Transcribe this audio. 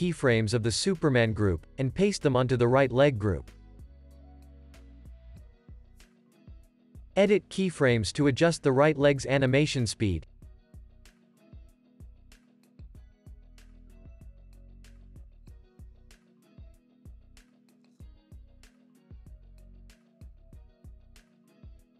keyframes of the Superman group, and paste them onto the right leg group. Edit keyframes to adjust the right leg's animation speed.